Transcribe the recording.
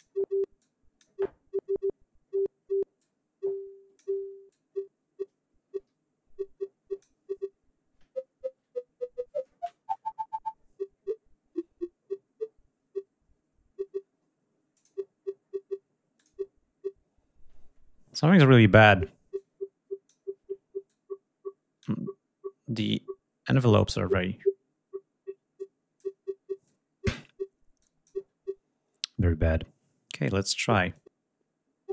Something's really bad. The envelopes are very bad. Okay, let's try.